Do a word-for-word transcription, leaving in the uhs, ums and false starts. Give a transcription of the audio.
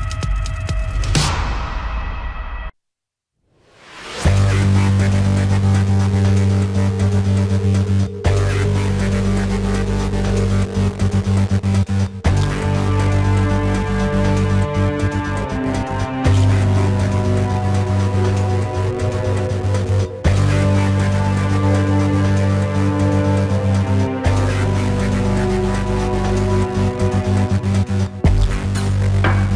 (no speech)